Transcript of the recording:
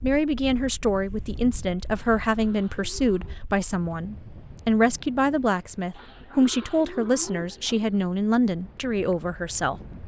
Mary began her story with the incident of her having been pursued by someone and rescued by the blacksmith, whom she told her listeners she had known in London. Over herself.